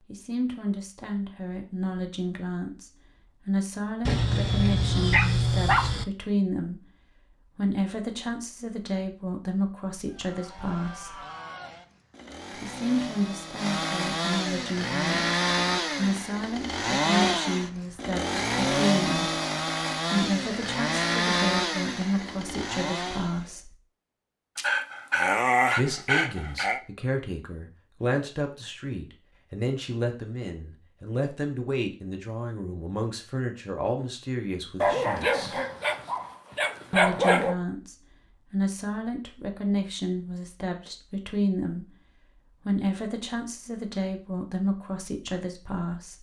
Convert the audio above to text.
He seemed to understand her acknowledging glance, and a silent recognition established between them whenever the chances of the day brought them across each other's paths. He seemed to understand her acknowledging glance, and a silent recognition established between them whenever the chances of the day brought them across each other's paths. Miss Higgins, the caretaker, glanced up the street, and then she let them in, and left them to wait in the drawing room amongst furniture all mysterious with sheets. Glance, and a silent recognition was established between them whenever the chances of the day brought them across each other's paths.